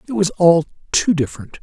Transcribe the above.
It was all too different.